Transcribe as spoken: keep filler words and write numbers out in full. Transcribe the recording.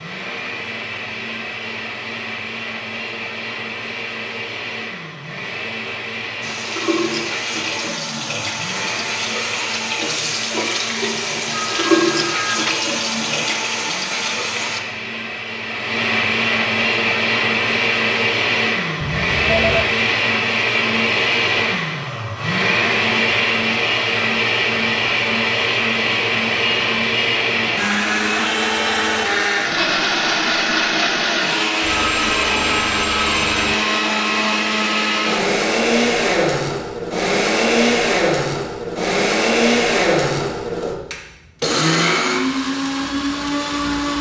(no speech)